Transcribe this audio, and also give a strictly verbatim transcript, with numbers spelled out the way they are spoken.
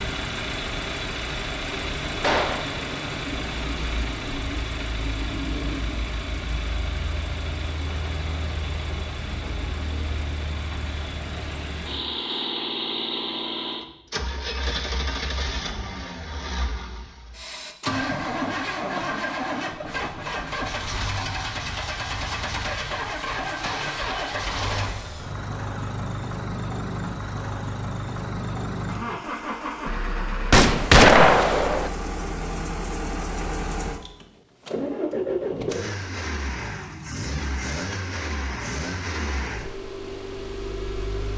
(no speech)